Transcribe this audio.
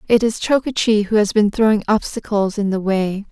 It is Chokichi who has been throwing obstacles in the way.